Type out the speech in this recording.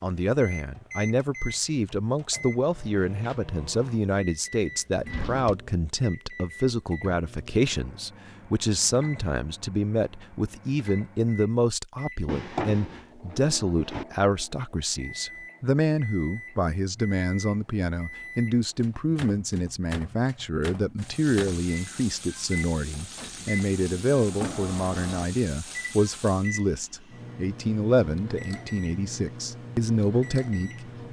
On the other hand, I never perceived amongst the wealthier inhabitants of the United States that proud contempt of physical gratifications, which is sometimes to be met with even in the most opulent and dissolute aristocracies. The man who, by his demands on the piano, induced improvements in its manufacture that materially increased its sonority and made it available for the modern idea, was Franz Liszt, 1811 to 1886. His noble technique,